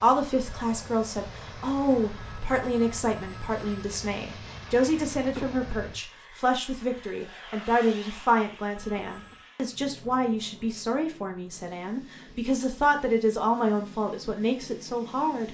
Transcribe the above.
All the fifth-class girls said, "Oh," partly in excitement, partly in dismay. Josie descended from her perch, flushed with victory, and darted a defiant glance at Anne. "That is just why you should be sorry for me," said Anne, "because the thought that it is all my own fault is what makes it so hard.